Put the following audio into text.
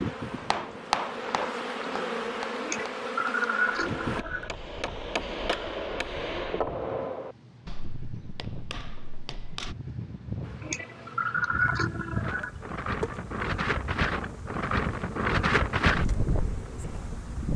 (no speech)